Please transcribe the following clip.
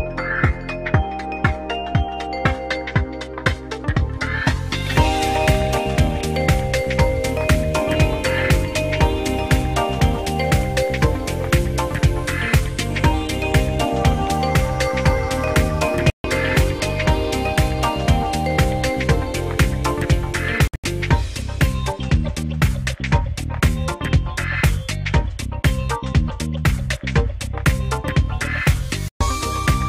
(no speech)